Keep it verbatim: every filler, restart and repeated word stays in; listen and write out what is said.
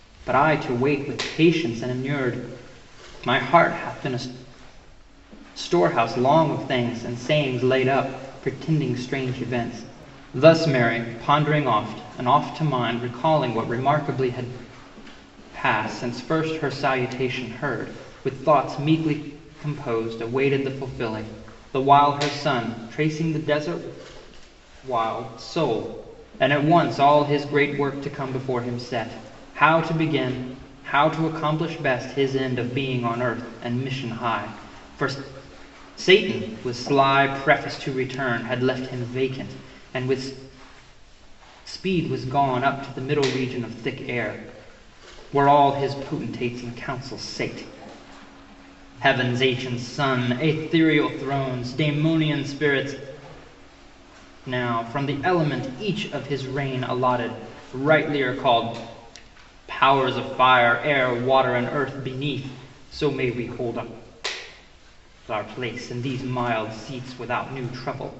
But I to wait with patience and inured. My heart hath been a storehouse long of thanks and sayings laid up, pretending strange events. Thus Mary, pondering oft, and oft to mind, recalling what remarkably had passed since first her salutation heard, with thoughts meekly composed, awaited the fulfilling, the while her son, tracing the desert wild soul, and at once all his great work to come before him set, how to begin, how to accomplish best his end of being on earth and mission high. For Satan, with sly preface to return, had left him vacant, and with speed was gone up to the middle region of thick air, where all his potentates in council sate. Heaven's ancient son, ethereal thrones, daemonian spirits, now from the element each of his reign allotted, rightly are called powers of fire, air, water, and earth beneath, so may we hold up our place in these mild seats without new trouble.